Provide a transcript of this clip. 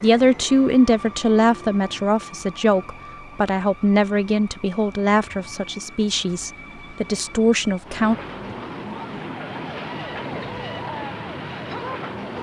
The other two endeavoured to laugh the matter off as a joke, but I hope never again to behold laughter of such a species. The distortion of